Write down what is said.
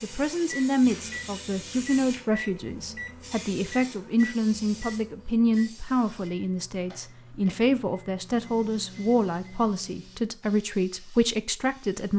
The presence in their midst of the Huguenot refugees had the effect of influencing public opinion powerfully in the States in favor of their stadholder's warlike policy to a retreat which extracted